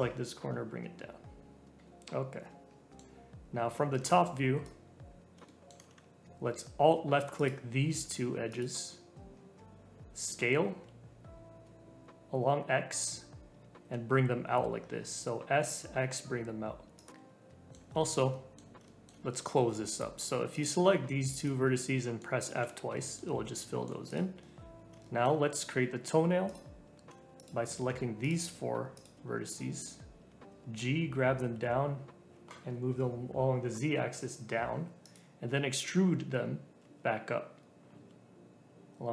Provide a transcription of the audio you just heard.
Select this corner, bring it down. Okay. Now from the top view, let's Alt left click these two edges, scale along X, and bring them out like this. So S, X, bring them out. Also, let's close this up. So if you select these two vertices and press F twice, it will just fill those in. Now let's create the toenail by selecting these 4 vertices. G, grab them down and move them along the Z axis down, and then extrude them back up.